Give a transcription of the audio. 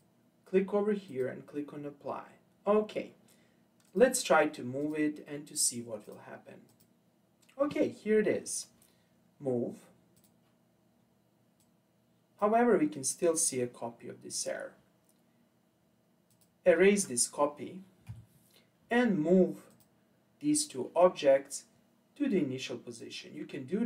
Click over here and click on apply. Okay, let's try to move it and to see what will happen. Okay, here it is. Move. However, we can still see a copy of this error. Erase this copy and move these two objects to the initial position. You can do